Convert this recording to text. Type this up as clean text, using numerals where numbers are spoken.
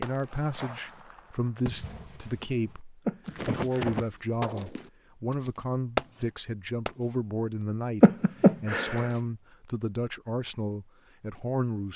in our passage from this to the Cape, before we left Java, one of the convicts had jumped overboard in the night and swam to the Dutch arsenal at Hoornroos.